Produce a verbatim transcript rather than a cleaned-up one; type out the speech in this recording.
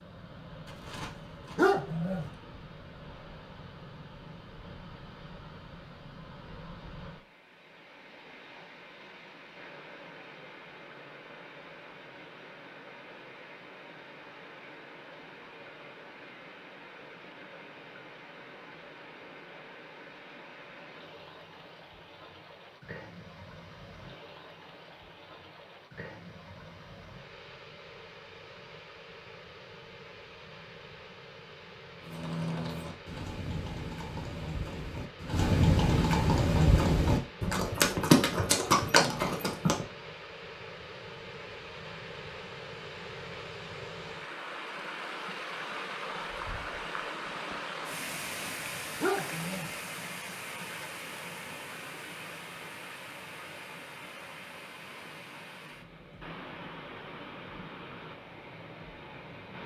(no speech)